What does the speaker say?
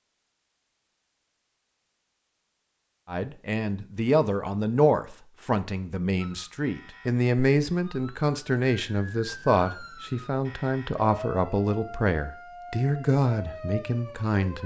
and the other on the north, fronting the main street. In the amazement and consternation of this thought, she found time to offer up a little prayer. "Dear God, make him kind to